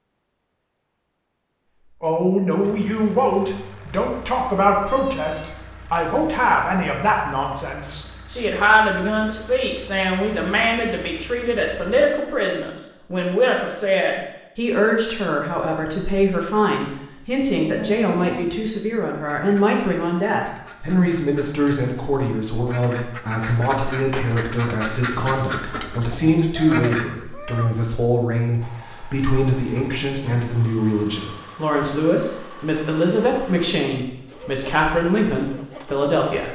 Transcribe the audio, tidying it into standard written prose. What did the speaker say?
Oh, no, you won't. Don't talk about protest. I won't have any of that nonsense. She had hardly begun to speak, saying we demanded to be treated as political prisoners, when Whitaker said... He urged her, however, to pay her fine, hinting that jail might be too severe on her and might bring on death. Henry's ministers and courtiers were of as motley a character as his conduct, and seemed to waver, during this whole reign, between the ancient and the new religion. Lawrence Lewis, Miss Elizabeth McShane, Miss Catherine Lincoln, Philadelphia.